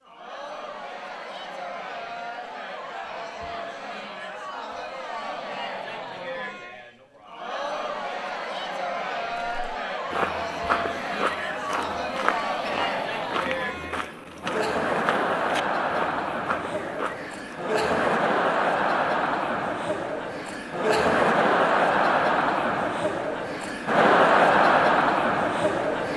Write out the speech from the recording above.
(no speech)